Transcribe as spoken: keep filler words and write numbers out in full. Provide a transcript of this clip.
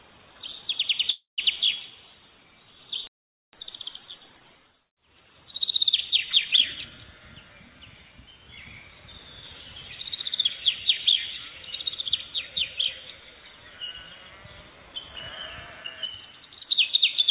(no speech)